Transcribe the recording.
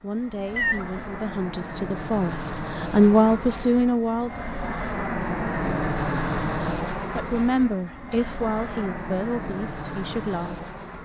One day he went with the hunters to the forest, and while pursuing a wild But remember, if while he is bird or beast he should laugh,